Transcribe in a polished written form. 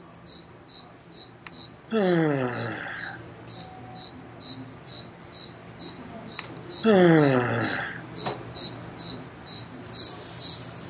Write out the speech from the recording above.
(no speech)